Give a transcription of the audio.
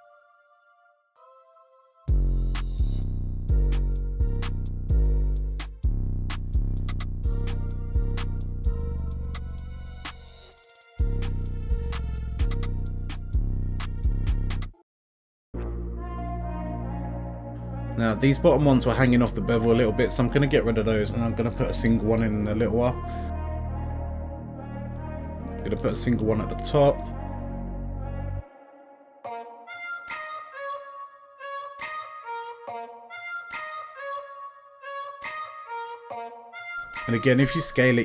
Now these bottom ones were hanging off the bevel a little bit, so I'm going to get rid of those and I'm going to put a single one in a little while. I'm going to put a single one at the top. And again, if you scale it,